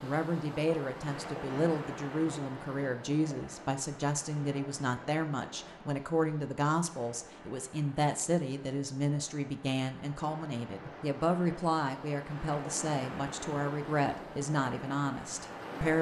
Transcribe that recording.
The Reverend debater attempts to belittle the Jerusalem career of Jesus by suggesting that he was not there much, when according to the Gospels, it was in that city that his ministry began and culminated. The above reply, we are compelled to say, much to our regret, is not even honest.